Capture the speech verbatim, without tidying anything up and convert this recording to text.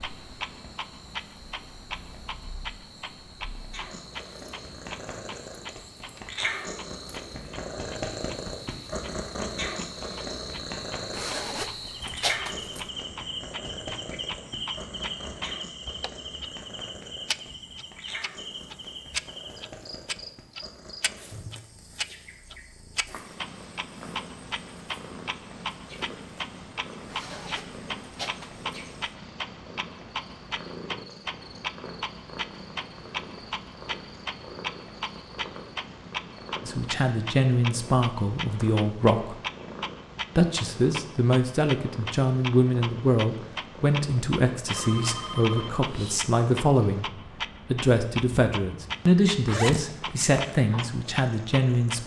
Which had the genuine sparkle of the old rock. Duchesses, the most delicate and charming women in the world, went into ecstasies over couplets like the following, addressed to the Federates. In addition to this, he said things which had the genuine sparkle